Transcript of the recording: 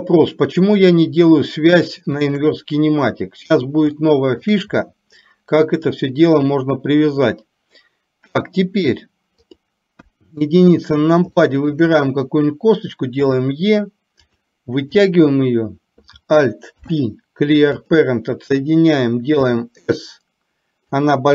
Вопрос, почему я не делаю связь на Inverse Kinematic? Сейчас будет новая фишка, как это все дело можно привязать. Так, теперь единица на нампаде, выбираем какую-нибудь косточку, делаем E, вытягиваем ее, Alt-P, Clear Parent отсоединяем, делаем S, она большая.